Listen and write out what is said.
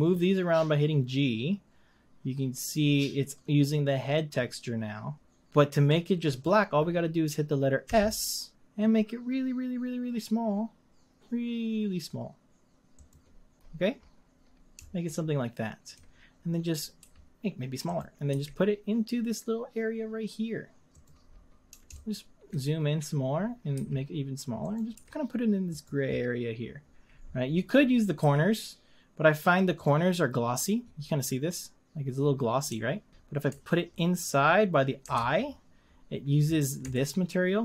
move these around by hitting G, you can see it's using the head texture now. But to make it just black, all we got to do is hit the letter S and make it really, really, really, really small. Really small. Okay? Make it something like that. And then just make maybe smaller. And then just put it into this little area right here. Just zoom in some more and make it even smaller. And just kind of put it in this gray area here. Right? You could use the corners, but I find the corners are glossy. You kind of see this? Like it's a little glossy, right? But if I put it inside by the eye, it uses this material.